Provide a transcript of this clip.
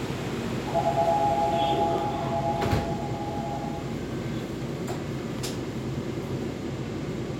(no speech)